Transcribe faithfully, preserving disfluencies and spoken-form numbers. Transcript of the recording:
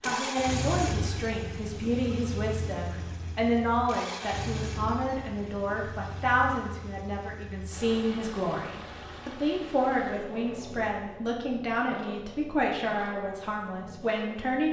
I had enjoyed his strength, his beauty, his wisdom, and the knowledge that he was honored and adored by thousands who had never even seen his glory. I leaned forward with wings spread, looking down at me to be quite sure I was harmless, when, turning